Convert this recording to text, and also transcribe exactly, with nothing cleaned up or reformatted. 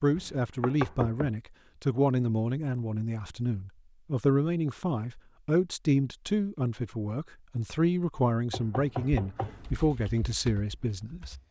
Bruce, after relief by Rennick, took one in the morning and one in the afternoon. Of the remaining five, Oates deemed two unfit for work and three requiring some breaking in before getting to serious business.